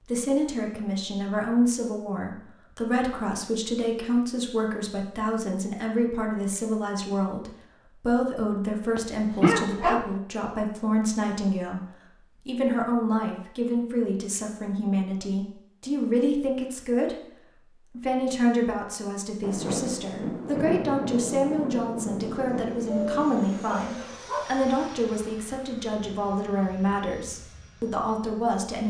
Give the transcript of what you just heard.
The Sanitary Commission of our own Civil War, the Red Cross, which today counts its workers by thousands in every part of the civilized world, both owed their first impulse to the people dropped by Florence Nightingale, even her own life given freely to suffering humanity. Do you really think it's good? Fanny turned about so as to face her sister. The great Dr. Samuel Johnson declared that it was uncommonly fine, and the doctor was the accepted judge of all literary matters. What the author was to any